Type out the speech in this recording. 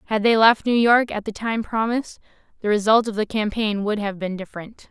Had they left New York at the time promised, the result of the campaign would have been different.